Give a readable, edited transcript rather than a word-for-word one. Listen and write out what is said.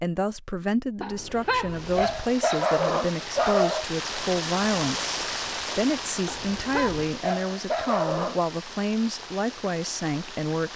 and thus prevented the destruction of those places that had been exposed to its full violence. Then it ceased entirely, and there was a calm, while the flames likewise sank and were